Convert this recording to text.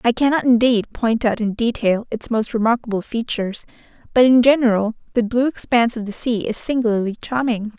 I cannot indeed point out in detail its most remarkable features, but in general, the blue expanse of the sea is singularly charming.